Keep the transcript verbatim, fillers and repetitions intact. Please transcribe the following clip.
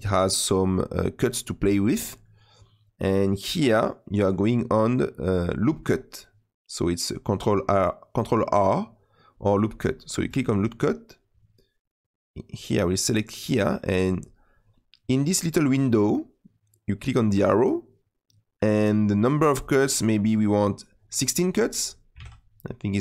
it has some uh, cuts to play with. And here you are going on uh, loop cut. So it's control R, control R or loop cut. So you click on loop cut. Here we select here, and in this little window, you click on the arrow, and the number of cuts, maybe we want sixteen cuts. I think it's